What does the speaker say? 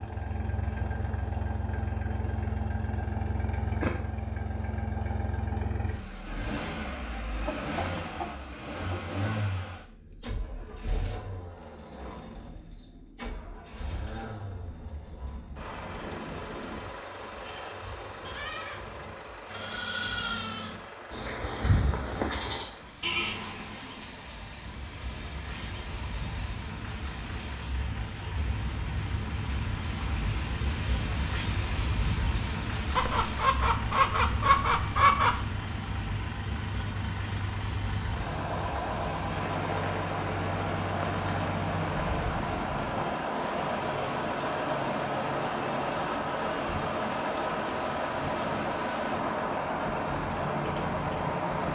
(no speech)